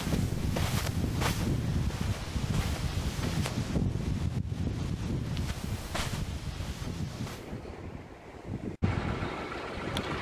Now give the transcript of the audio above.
(no speech)